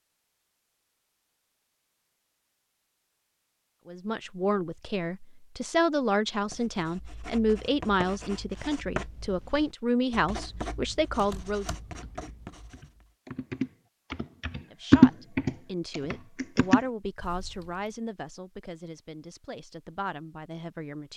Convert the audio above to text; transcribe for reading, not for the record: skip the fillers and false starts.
Was much worn with care, to sell the large house in town and move 8 miles into the country to a quaint, roomy house which they called Rose. If shot into it, the water will be caused to rise in the vessel because it has been displaced at the bottom by the heavier material.